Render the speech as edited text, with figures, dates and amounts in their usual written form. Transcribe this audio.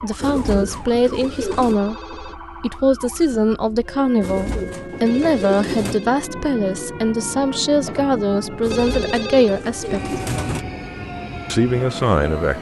The fountains played in his honor. It was the season of the carnival, and never had the vast palace and the sumptuous gardens presented a gayer aspect. Receiving a sign of